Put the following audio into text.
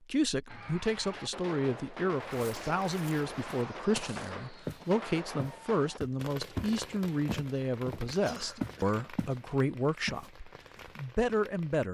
Cusick, who takes up the story of the Iroquois 1,000 years before the Christian era, locates them first in the most eastern region they ever possessed, or a great workshop. Better and better